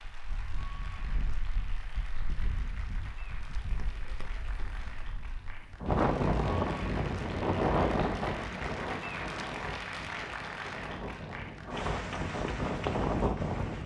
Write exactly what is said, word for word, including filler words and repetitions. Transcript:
(no speech)